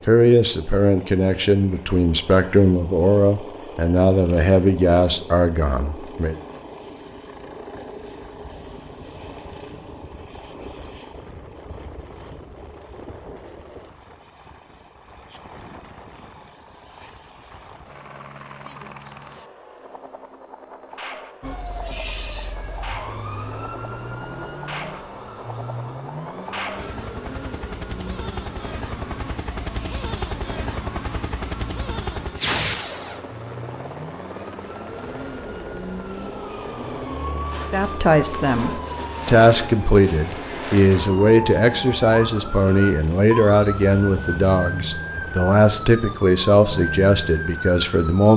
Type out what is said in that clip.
Curious apparent connection between spectrum of aura and that of a heavy gas argon. Baptized them. Task completed. He is away to exercise his pony and later out again with the dogs. The last typically self-suggested because for the moment